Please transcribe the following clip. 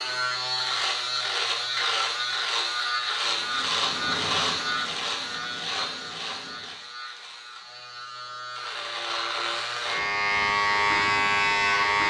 (no speech)